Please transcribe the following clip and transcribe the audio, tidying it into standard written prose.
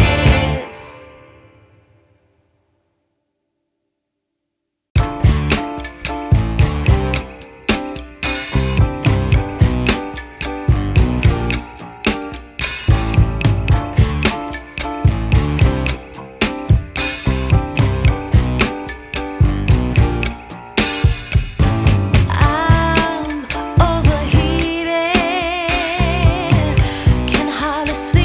(no speech)